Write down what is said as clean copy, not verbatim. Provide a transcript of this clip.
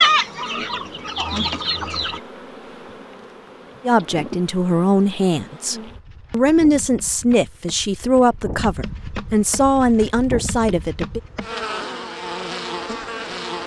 the object into her own hands. A reminiscent sniff as she threw up the cover and saw on the underside of it a bit.